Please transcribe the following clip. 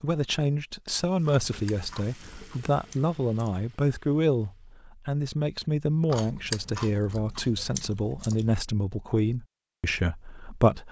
The weather changed so unmercifully yesterday that Lovell and I both grew ill, and this makes me the more anxious to hear of our too sensible and inestimable Queen. But